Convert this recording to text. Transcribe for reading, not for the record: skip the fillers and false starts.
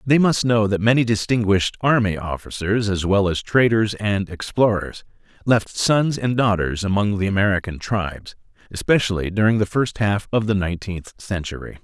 They must know that many distinguished army officers, as well as traders and explorers, left sons and daughters among the American tribes, especially during the first half of the 19th century.